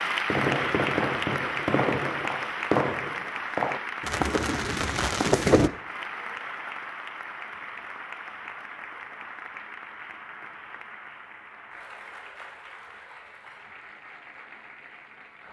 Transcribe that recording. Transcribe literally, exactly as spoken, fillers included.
(no speech)